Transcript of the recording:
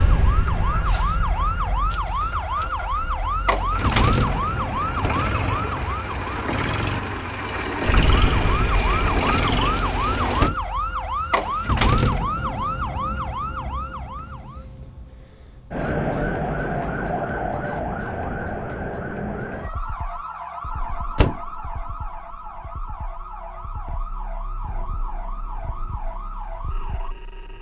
(no speech)